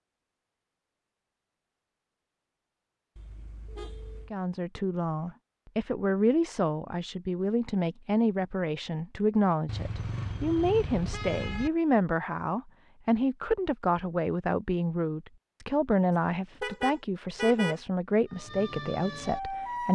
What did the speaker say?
Gowns are too long. If it were really so, I should be willing to make any reparation to acknowledge it. You made him stay, you remember how, and he couldn't have got away without being rude. Kilburn and I have to thank you for saving us from a great mistake at the outset.